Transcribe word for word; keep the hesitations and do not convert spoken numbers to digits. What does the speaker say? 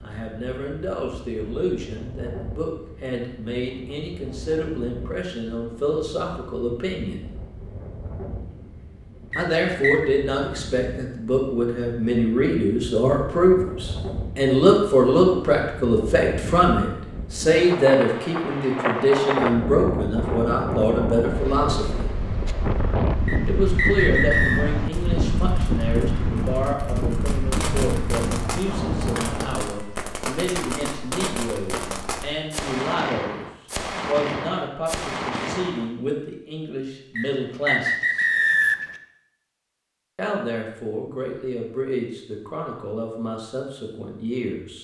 I have never indulged the illusion that the book had made any considerable impression on philosophical opinion. I therefore did not expect that the book would have many readers or approvers, and looked for little practical effect from it, save that of keeping the tradition unbroken of what I thought a better philosophy. It was clear that to bring English functionaries to the bar of the criminal court were abuses of power committed against Negroes and mulattoes was not a popular proceeding with the English middle classes. Cal therefore greatly abridged the chronicle of my subsequent years.